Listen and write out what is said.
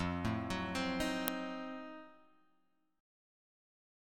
(no speech)